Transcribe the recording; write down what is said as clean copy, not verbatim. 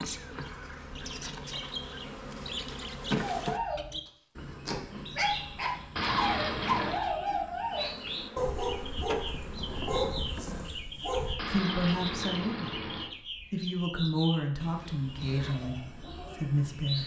Then perhaps I will, if you will come over and talk to me occasionally, said Miss Bear.